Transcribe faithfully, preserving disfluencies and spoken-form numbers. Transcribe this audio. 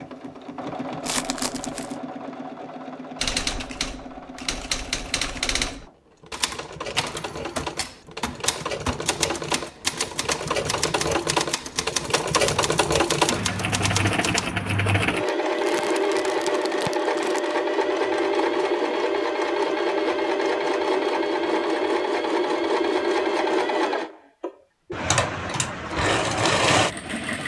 (no speech)